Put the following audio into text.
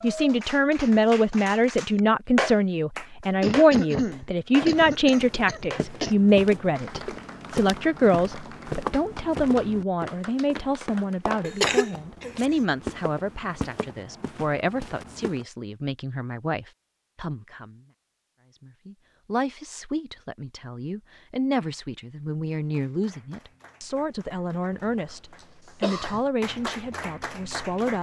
You seem determined to meddle with matters that do not concern you, and I warn you that if you do not change your tactics, you may regret it. Select your girls, but don't tell them what you want, or they may tell someone about it beforehand. Many months, however, passed after this before I ever thought seriously of making her my wife. Come, cries Murphy. Life is sweet, let me tell you, and never sweeter than when we are near losing it. Swords with Eleanor and Ernest, and the toleration she had felt was swallowed up